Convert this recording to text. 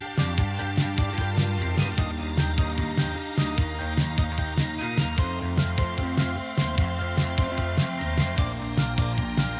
(no speech)